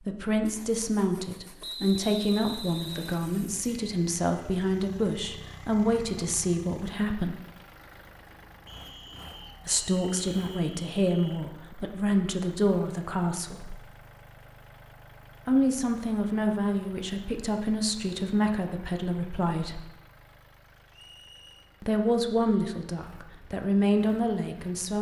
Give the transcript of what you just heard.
The prince dismounted, and taking up one of the garments, seated himself behind a bush and waited to see what would happen. The storks did not wait to hear more, but ran to the door of the castle. "Only something of no value which I picked up in a street of Mecca," the peddler replied. There was one little duck that remained on the lake and swam